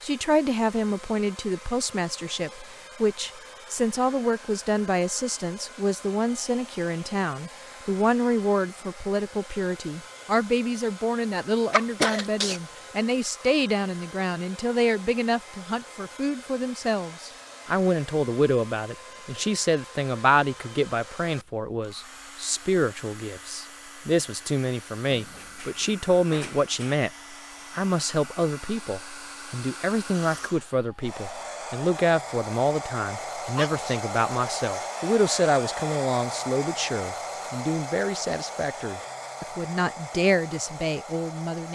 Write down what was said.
She tried to have him appointed to the postmastership, which, since all the work was done by assistants, was the one sinecure in town, the one reward for political purity. Our babies are born in that little underground bedroom, and they stay down in the ground until they are big enough to hunt for food for themselves. I went and told the widow about it, and she said the thing a body could get by praying for it was spiritual gifts. This was too many for me, but she told me what she meant. I must help other people, and do everything I could for other people, and look out for them all the time, and never think about myself. The widow said I was coming along slow but sure, and doing very satisfactory. Would not dare disobey old Mother